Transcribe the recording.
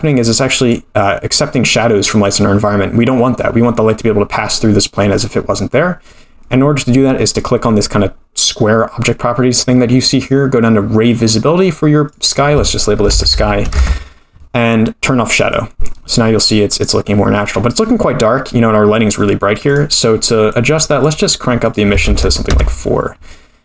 happening is it's actually accepting shadows from lights in our environment. We don't want that. We want the light to be able to pass through this plane as if it wasn't there. And in order to do that is to click on this kind of square object properties thing that you see here, go down to ray visibility for your sky. Let's just label this to sky and turn off shadow. So now you'll see it's looking more natural, but it's looking quite dark, and our lighting is really bright here. So to adjust that, let's just crank up the emission to something like 4.